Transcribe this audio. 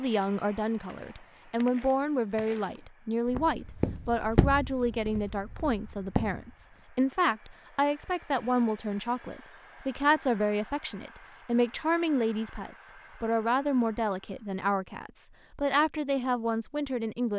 The young are dun coloured, and when born were very light, nearly white, but are gradually getting the dark points of the parents. In fact, I expect that one will turn chocolate. The cats are very affectionate, and make charming ladies' pets, but are rather more delicate than our cats. But after they have once wintered in England